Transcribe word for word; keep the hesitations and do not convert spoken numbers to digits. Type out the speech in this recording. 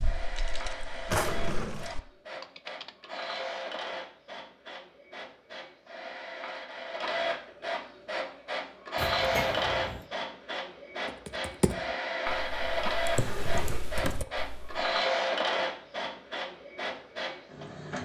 (no speech)